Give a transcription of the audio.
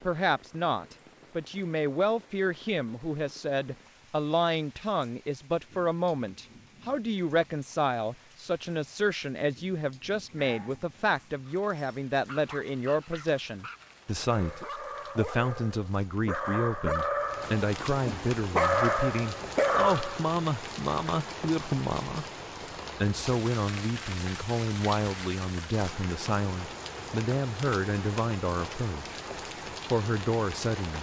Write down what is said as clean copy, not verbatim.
Perhaps not, but you may well fear him who has said, "A lying tongue is but for a moment." How do you reconcile such an assertion as you have just made with the fact of your having that letter in your possession? The sight, the fountains of my grief reopened, and I cried bitterly, repeating, "Oh, Mama, Mama, little Mama," and so went on weeping and calling wildly on the deaf and the silent. Madame heard and divined our approach, for her door suddenly